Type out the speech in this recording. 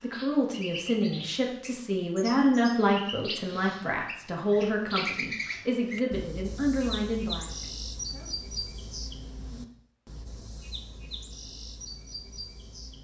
The cruelty of sending a ship to sea without enough lifeboats and life rafts to hold her company is exhibited and underlined in black.